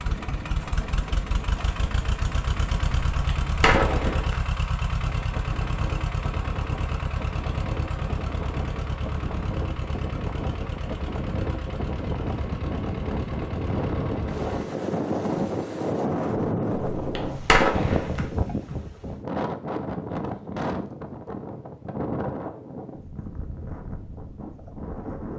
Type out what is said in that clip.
(no speech)